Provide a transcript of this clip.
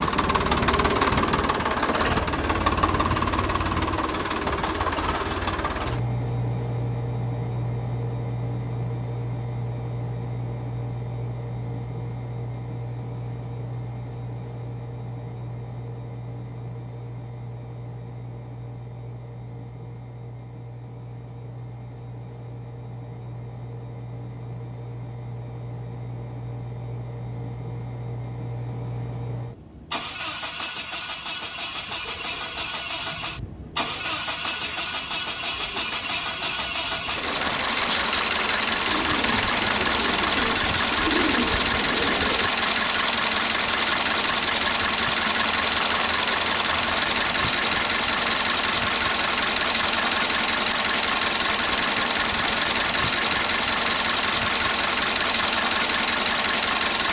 (no speech)